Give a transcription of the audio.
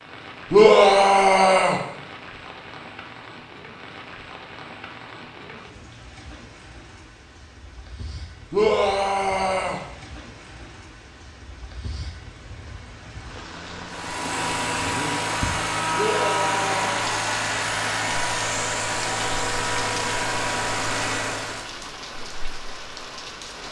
(no speech)